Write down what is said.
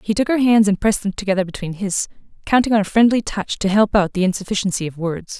He took her hands and pressed them together between his, counting on a friendly touch to help out the insufficiency of words.